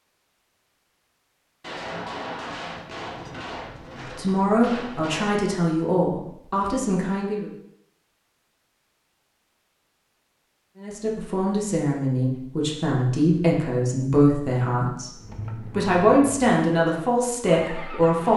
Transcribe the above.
Tomorrow, I'll try to tell you all. After some kindly the minister performed a ceremony which found deep echoes in both their hearts. But I won't stand another false step or a false